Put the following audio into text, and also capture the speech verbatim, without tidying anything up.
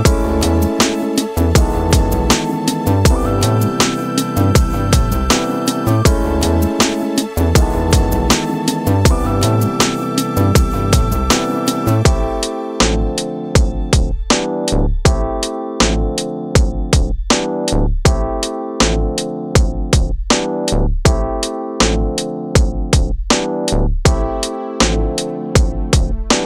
(no speech)